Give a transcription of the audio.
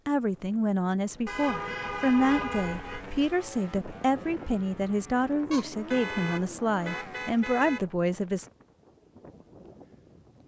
Everything went on as before. From that day Peter saved up every penny that his daughter Lucia gave him on the sly, and bribed the boys of his